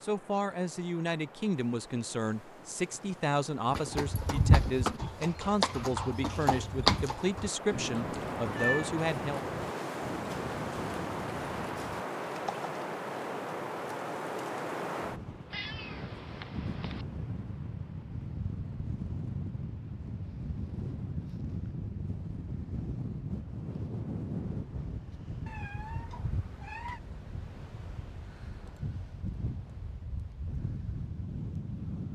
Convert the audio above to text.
So far as the United Kingdom was concerned, 60,000 officers, detectives, and constables would be furnished with a complete description of those who had helped.